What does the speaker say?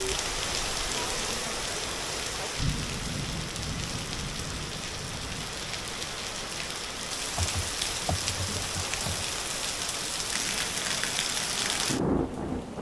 (no speech)